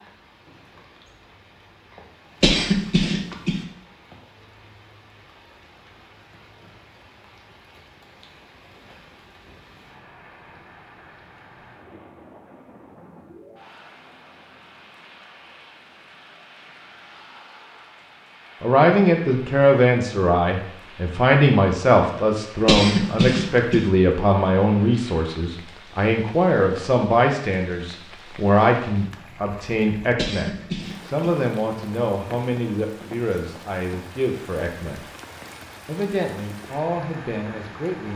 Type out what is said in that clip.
Arriving at the caravanserai and finding myself thus thrown unexpectedly upon my own resources, I inquire of some bystanders where I can obtain ekmek. Some of them want to know how many liras I give for ekmek. Evidently, all had been as greatly